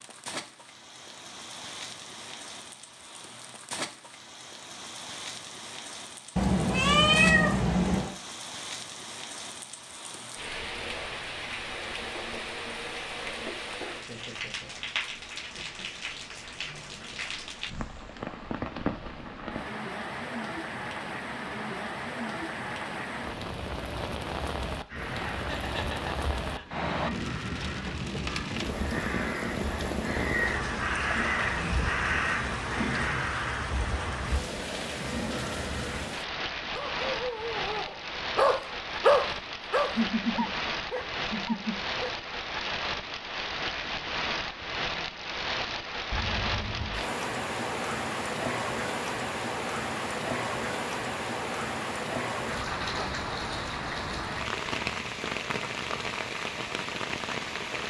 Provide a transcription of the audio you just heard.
(no speech)